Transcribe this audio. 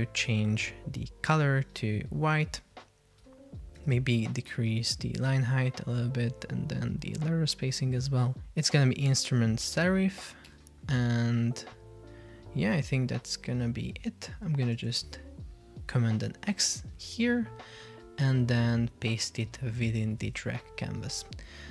change the color to white, maybe decrease the line height a little bit, and then the letter spacing as well. It's gonna be instrument serif, and yeah, I think that's gonna be it. I'm gonna just Command and X here and then paste it within the drag canvas.